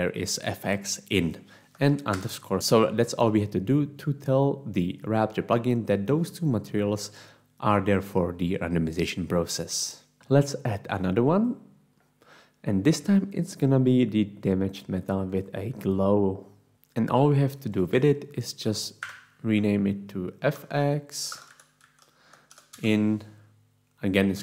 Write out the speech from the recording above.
there is fx in and underscore. So that's all we have to do to tell the Raptor plugin that those two materials are there for the randomization process. Let's add another one. And this time it's gonna be the damaged metal with a glow. And all we have to do with it is just rename it to fx in. Again, it's